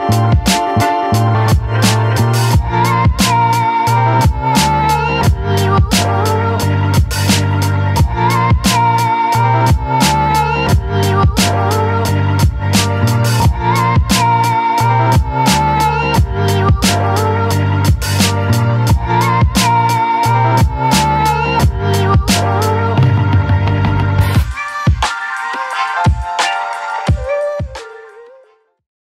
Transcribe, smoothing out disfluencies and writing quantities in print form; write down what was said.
(no speech)